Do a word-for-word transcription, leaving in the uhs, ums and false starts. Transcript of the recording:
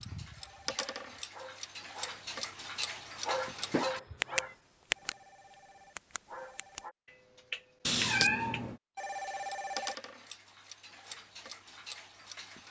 (no speech)